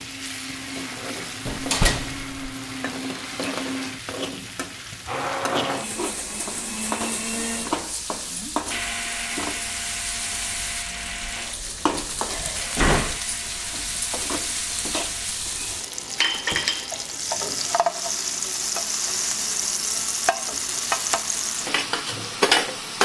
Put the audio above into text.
(no speech)